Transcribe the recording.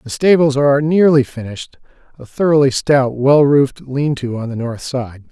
The stables are nearly finished, a thoroughly stout, well-roofed lean-to on the north side.